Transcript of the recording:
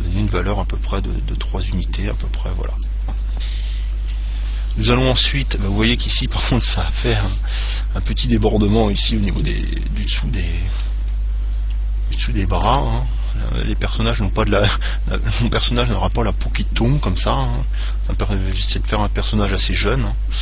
donner une valeur à peu près de 3 unités à peu près, voilà. Nous allons ensuite, vous voyez qu'ici par contre ça a fait un petit débordement ici au niveau du dessous des bras, hein. Les personnages n'ont pas mon personnage n'aura pas la peau qui tombe comme ça, hein. J'essaie de faire un personnage assez jeune, hein.